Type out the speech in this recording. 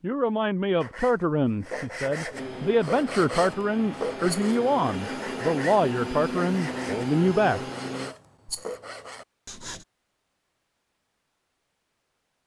You remind me of Tartarin, he said. The adventure Tartarin urging you on. The lawyer Tartarin holding you back.